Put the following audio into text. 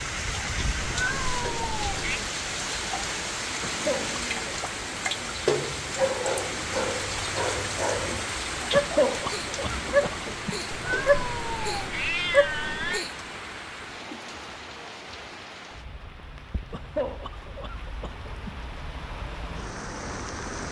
(no speech)